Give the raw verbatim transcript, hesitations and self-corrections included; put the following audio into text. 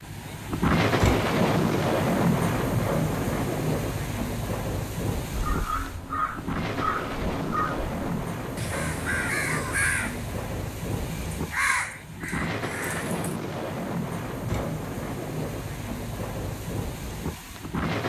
(no speech)